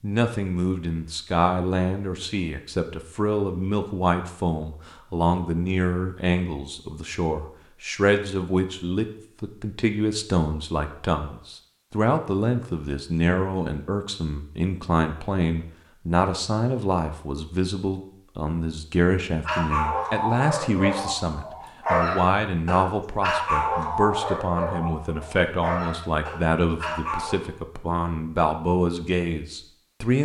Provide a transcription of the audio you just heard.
Nothing moved in sky, land, or sea except a frill of milk-white foam along the nearer angles of the shore, shreds of which licked the contiguous stones like tongues. Throughout the length of this narrow and irksome inclined plane, not a sign of life was visible on this garish afternoon. At last he reached the summit, and a wide and novel prospect burst upon him with an effect almost like that of the Pacific upon Balboa's gaze.